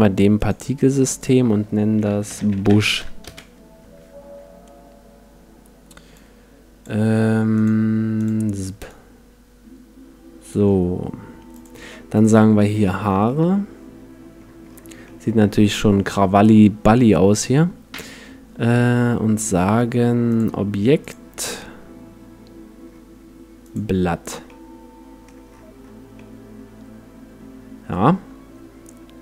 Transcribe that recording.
bei dem Partikelsystem und nennen das Busch. So. Dann sagen wir hier Haare. Sieht natürlich schon Krawalli-Balli aus hier. Und sagen Objekt Blatt. Ja.